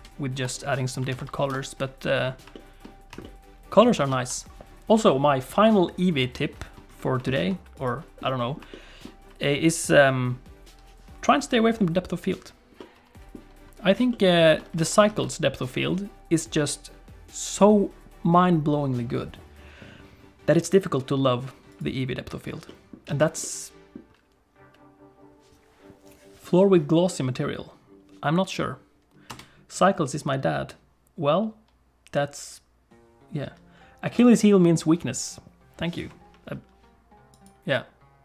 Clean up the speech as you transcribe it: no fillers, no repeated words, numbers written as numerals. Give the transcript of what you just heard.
with just adding some different colors, but colors are nice. Also, my final Eevee tip for today, or I don't know, is try and stay away from depth of field. I think the Cycle's depth of field is just so mind-blowingly good that it's difficult to love the Eevee depth of field. And that's floor with glossy material. I'm not sure. Cycles is my dad. Well, that's, yeah. Achilles heel means weakness. Thank you. Yeah.